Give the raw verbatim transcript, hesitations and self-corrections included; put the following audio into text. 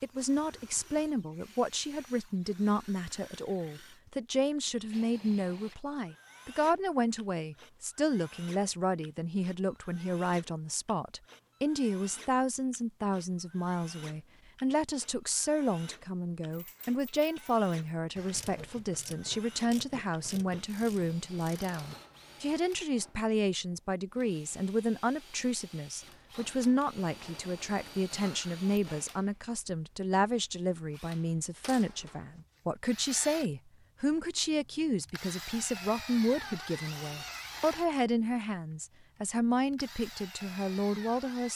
It was not explainable that what she had written did not matter at all, that James should have made no reply. The gardener went away, still looking less ruddy than he had looked when he arrived on the spot. India was thousands and thousands of miles away, and letters took so long to come and go, and with Jane following her at a respectful distance, she returned to the house and went to her room to lie down. She had introduced palliations by degrees and with an unobtrusiveness which was not likely to attract the attention of neighbours unaccustomed to lavish delivery by means of furniture van. What could she say? Whom could she accuse because a piece of rotten wood had given away? She held her head in her hands as her mind depicted to her Lord Walderhurst